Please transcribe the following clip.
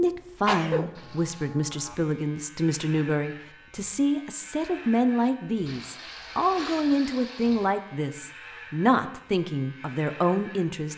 "Isn't it fine," whispered Mr. Spillikins to Mr. Newberry, "to see a set of men like these all going into a thing like this, not thinking of their own interest